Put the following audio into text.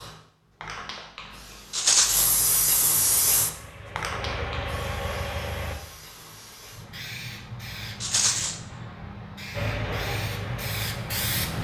(no speech)